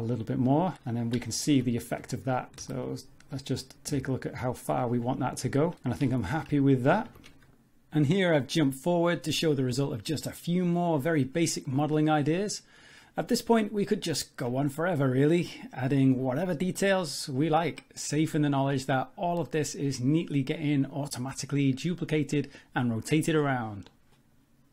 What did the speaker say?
a little bit more, and then we can see the effect of that. So let's just take a look at how far we want that to go, and I think I'm happy with that. And here I've jumped forward to show the result of just a few more very basic modeling ideas. At this point we could just go on forever really, adding whatever details we like, safe in the knowledge that all of this is neatly getting automatically duplicated and rotated around.